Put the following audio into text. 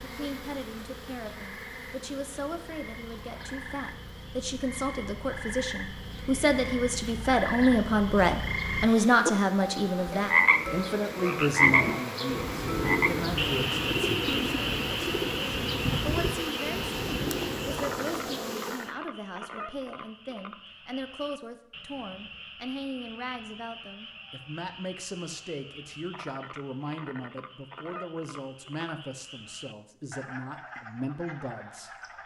The queen petted and took care of him, but she was so afraid that he would get too fat that she consulted the court physician, who said that he was to be fed only upon bread, and was not to have much even of that. Infinitely busy But what seemed very strange was that those people who came out of the house were pale and thin, and their clothes were torn and hanging in rags about them. If Matt makes a mistake, it's your job to remind him of it before the results manifest themselves, is it not, mental buds?